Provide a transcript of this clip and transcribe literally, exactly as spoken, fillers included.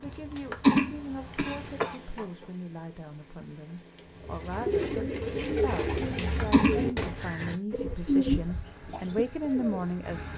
They give you a feeling of perfect repose when you lie down upon them, or rather simply sit about, and try in vain to find an easy position, and waken in the morning as